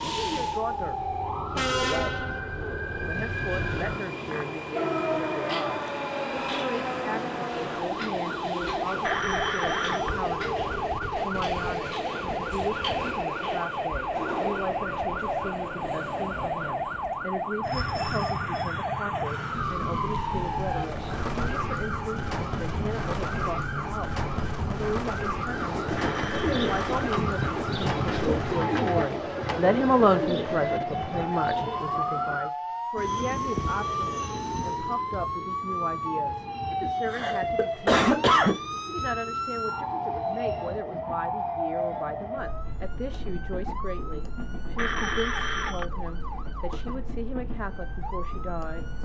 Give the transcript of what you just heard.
Even your daughter well. So henceforth, let her share with you whatever you have. So it's actually open to opportunity and empowerment for Mariano. If you wish to keep him as a classmate, you welcome changes seen as the best thing for him, and agree to his proposal to become the proctor and open a school of rhetoric. He, for instance, has been terrible with regard to health, although he has been perfectly well. Like all men who have succeeded in the field going forward, let him alone for the present, but pray much, was his advice, for as yet he is obstinate and puffed up with his new ideas. If the servant had to be paid weekly, he did not understand what difference it would make whether it was by the year or by the month. At this she rejoiced greatly. She was convinced, she told him, that she would see him a Catholic before she died.